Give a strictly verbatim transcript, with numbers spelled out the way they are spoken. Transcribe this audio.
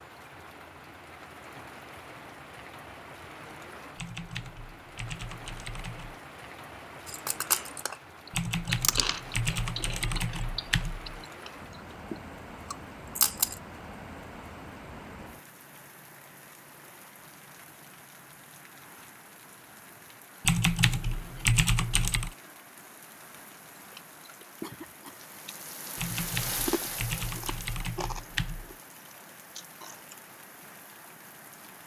(no speech)